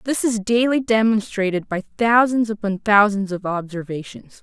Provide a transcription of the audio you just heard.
This is daily demonstrated by thousands upon thousands of observations.